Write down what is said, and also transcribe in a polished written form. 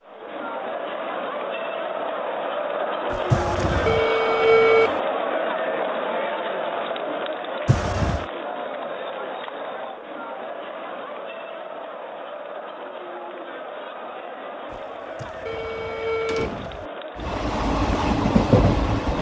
(no speech)